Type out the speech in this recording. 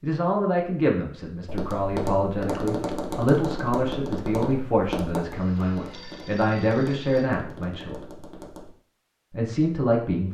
"It is all that I can give them," said Mr. Crawley apologetically. "A little scholarship is the only fortune that has come in my way, and I endeavour to share that with my children, and seem to like being